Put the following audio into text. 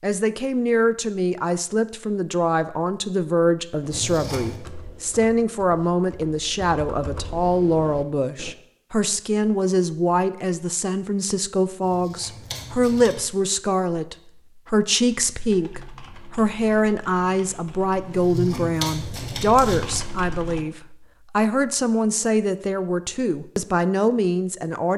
As they came nearer to me, I slipped from the drive onto the verge of the shrubbery, standing for a moment in the shadow of a tall laurel bush. Her skin was as white as the San Francisco fogs. Her lips were scarlet, her cheeks pink, her hair and eyes a bright golden brown. Daughters, I believe. I heard someone say that there were two. It was by no means an ordinary